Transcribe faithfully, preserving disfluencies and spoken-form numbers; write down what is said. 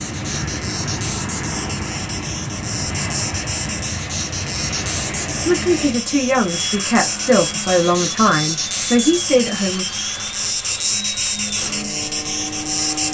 Woodpeckers are too young to be kept still for so long a time, so he stayed at home with